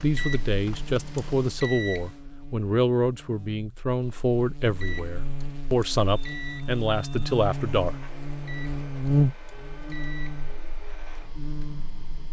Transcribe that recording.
These were the days just before the Civil War, when railroads were being thrown forward everywhere, before sunup, and lasted till after dark.